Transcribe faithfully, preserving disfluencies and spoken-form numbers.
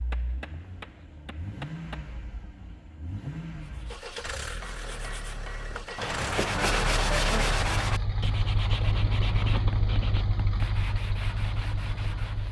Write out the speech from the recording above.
(no speech)